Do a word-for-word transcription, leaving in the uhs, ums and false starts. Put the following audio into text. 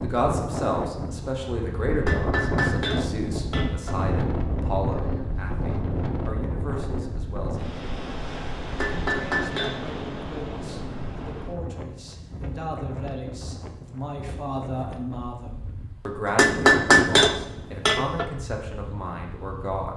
The gods themselves, especially the greater gods, such as Zeus, Poseidon, Apollo, Athene, are universals as well as the portraits and other relics of my father and mother. For gratitude in a common conception of mind or God.